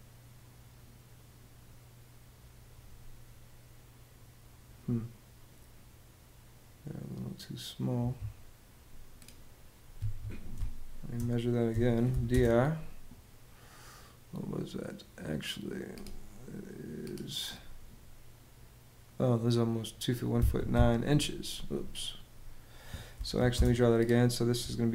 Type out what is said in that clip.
A little too small. Let me measure that again. DR. What was that? Actually, it is. Oh, this is almost 2 feet 1 foot 9 inches. Oops. So actually, let me draw that again. So this is going to be